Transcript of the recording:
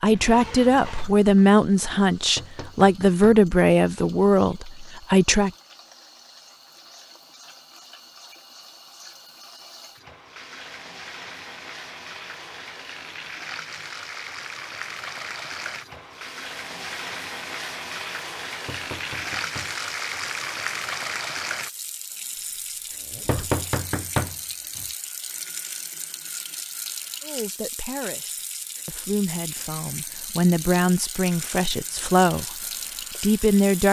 I tracked it up where the mountains hunch like the vertebrae of the world. I tracked that perish. The flumehead foam when the brown spring freshets flow. Deep in their dark